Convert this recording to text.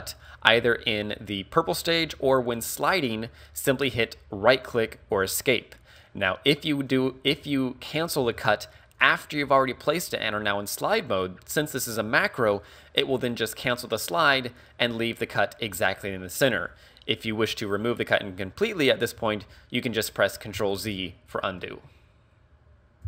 either in the purple stage or when sliding, simply hit right click or escape. Now, if you cancel the cut after you've already placed it and are now in slide mode, since this is a macro, it will then just cancel the slide and leave the cut exactly in the center. If you wish to remove the cut completely at this point, you can just press Ctrl Z for undo.